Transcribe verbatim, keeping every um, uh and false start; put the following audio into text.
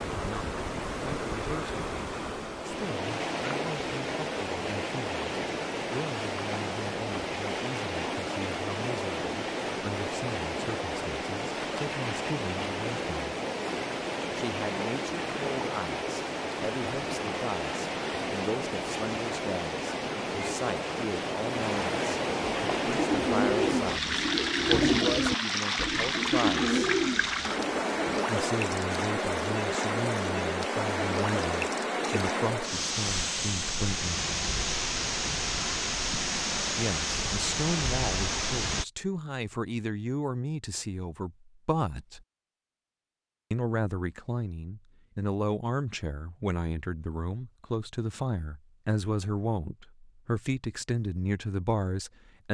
No, like the reverse one. Still, that was uncomfortable and feeling. Willingly one of them all can easily conceive how miserable, under similar circumstances, such misgiving would make them. She had nature cold eyes, heavy hips and thighs, and waist of slender strands, whose sight healed all moments, and quenched the fire of sun, for she was even as the post cries. The silvery vapor hung serenely in the fiery window, and the frosty stone seemed faintly. Yes, the stone wall was close, too high for either you or me to see over, but, or rather reclining, in a low armchair when I entered the room, close to the fire, as was her wont, her feet extended near to the bars,